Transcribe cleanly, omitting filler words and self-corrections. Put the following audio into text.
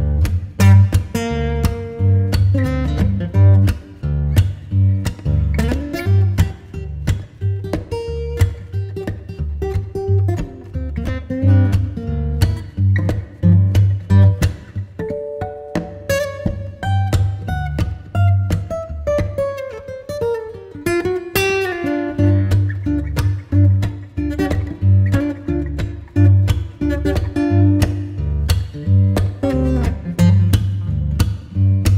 (no speech)